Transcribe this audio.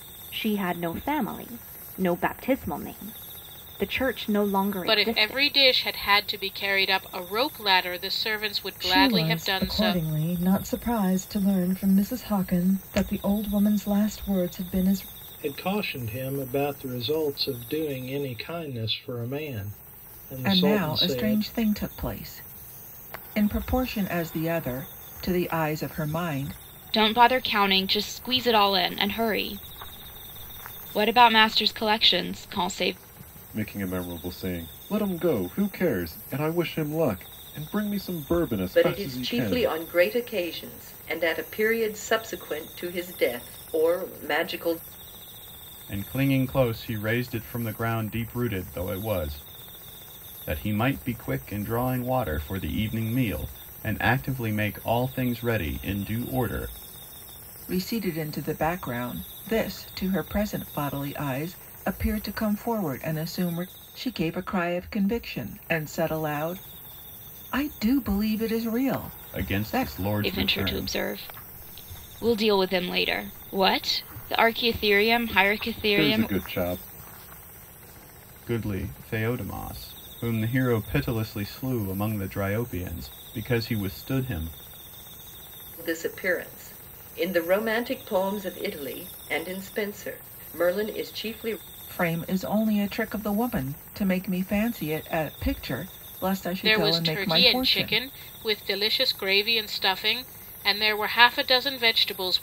She had no family, no baptismal name. The church no longer existed. But if every dish had had to be carried up a rope ladder, the servants would gladly have done so. Accordingly, not surprised to learn from Mrs. Hockin that the old woman's last words had been as... had cautioned him about the results of doing any kindness for a man. And now a strange thing took place. In proportion as the other, to the eyes of her mind... Don't bother counting, just squeeze it all in, and hurry. What about Master's collections? Conseil. Making a memorable saying, let him go, who cares, and I wish him luck, and bring me some bourbon as fast as he can. But it is chiefly on great occasions, and at a period subsequent to his death, or magical... And clinging close, he raised it from the ground deep-rooted though it was, that he might be quick in drawing water for the evening meal, and actively make all things ready in due order. Receded into the background, this, to her present bodily eyes, appeared to come forward and assume... She gave a cry of conviction, and said aloud, I do believe it is real. Against this Lord's return. Venture to observe. We'll deal with him later. What? The Archaeotherium, Hierarchaeotherium... There's a good chap. Goodly Theodemos, whom the hero pitilessly slew among the Dryopians, because he withstood him. This appearance. In the romantic poems of Italy, and in Spenser, Merlin is chiefly... Frame is only a trick of the woman to make me fancy it a picture, lest I should go and make my fortune. There was turkey and chicken, with delicious gravy and stuffing, and there were 6 vegetables